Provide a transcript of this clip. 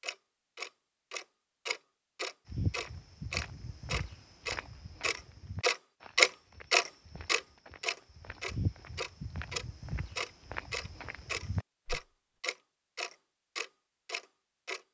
(no speech)